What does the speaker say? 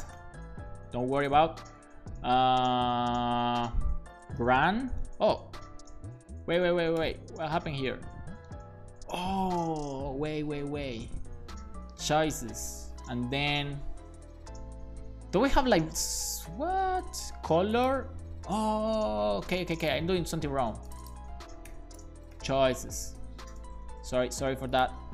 Don't worry about. Gran. Oh, wait. What happened here? Oh, wait. Choices, and then do we have like what color? Oh, okay. I'm doing something wrong. Choices. Sorry for that.